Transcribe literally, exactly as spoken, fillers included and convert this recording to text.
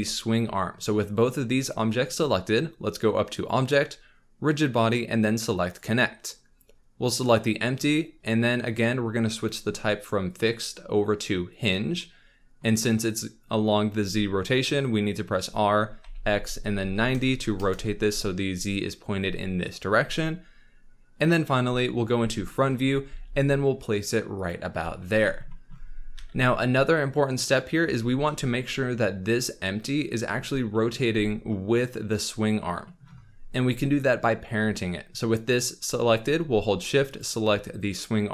swing arm. So with both of these objects selected, let's go up to Object, Rigid Body, and then select Connect. We'll select the empty, and then again, we're going to switch the type from fixed over to hinge. And since it's along the Z rotation, we need to press R, X, and then ninety to rotate this so the Z is pointed in this direction. And then finally, we'll go into front view, and then we'll place it right about there. Now, another important step here is we want to make sure that this empty is actually rotating with the swing arm. And we can do that by parenting it. So with this selected, we'll hold Shift, select the swing